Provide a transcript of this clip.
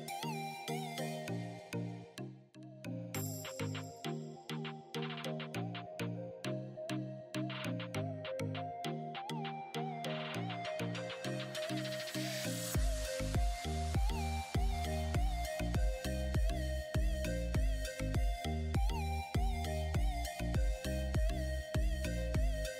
(no speech)